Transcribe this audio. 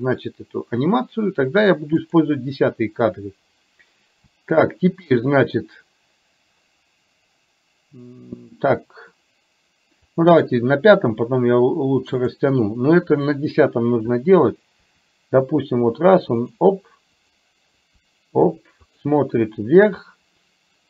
значит, эту анимацию, тогда я буду использовать 10-е кадры. Так, теперь, значит, так, ну давайте на 5-м, потом я лучше растяну. Но это на 10-м нужно делать. Допустим, вот раз он, оп, смотрит вверх,